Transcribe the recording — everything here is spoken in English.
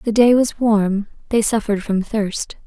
The day was warm, they suffered from thirst.